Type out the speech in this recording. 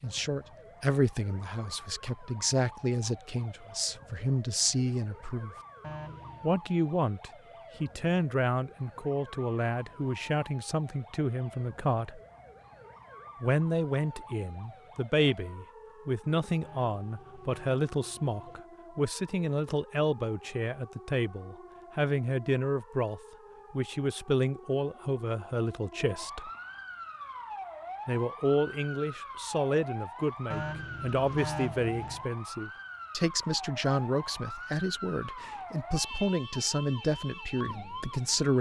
In short, everything in the house was kept exactly as it came to us, for him to see and approve. "What do you want?" He turned round and called to a lad who was shouting something to him from the cart. When they went in, the baby, with nothing on but her little smock, was sitting in a little elbow chair at the table, having her dinner of broth, which she was spilling all over her little chest. They were all English, solid and of good make, and obviously very expensive. Takes Mr. John Rokesmith at his word in postponing to some indefinite period the consideration